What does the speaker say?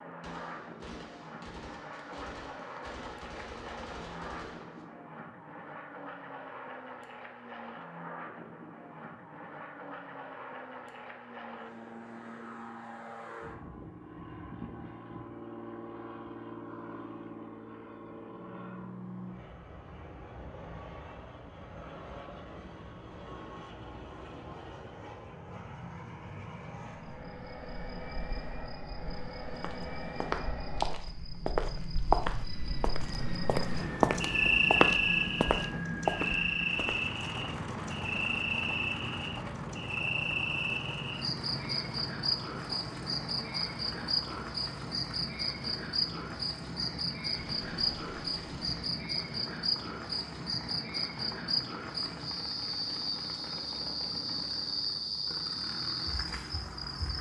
(no speech)